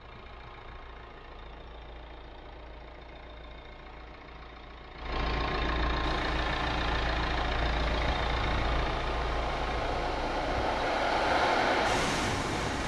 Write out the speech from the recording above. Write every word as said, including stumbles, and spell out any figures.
(no speech)